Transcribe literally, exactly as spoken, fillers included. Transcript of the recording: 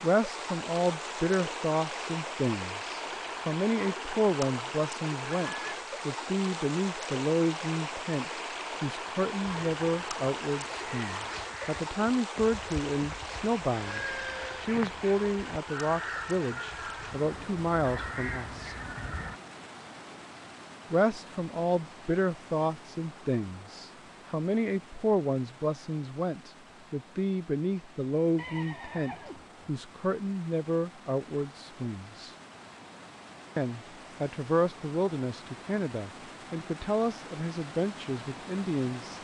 Rest from all bitter thoughts and things. For many a poor one's blessings went with thee beneath the loathing tent, whose curtain never outward swings. At the time referred to in Snowbound, she was boarding at the Rocks village, about two miles from us. Rest from all bitter thoughts and things. How many a poor one's blessings went with thee beneath the loathing tent, whose curtain never outward swings. Ken had traversed the wilderness to Canada, and could tell us of his adventures with Indians